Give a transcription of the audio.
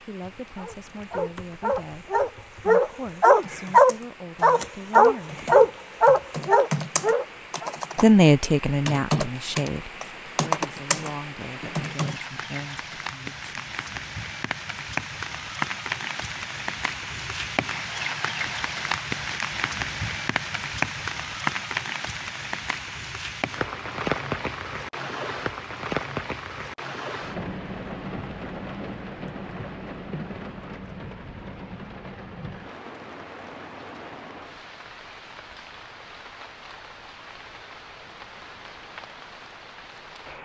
He loved the princess more dearly every day, and of course, as soon as they were older, they were married. Then they had taken a nap in the shade, for it is a long day that begins and ends with the midsunset.